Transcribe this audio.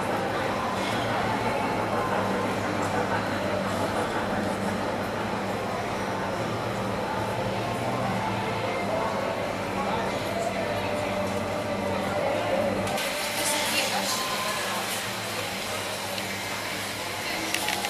(no speech)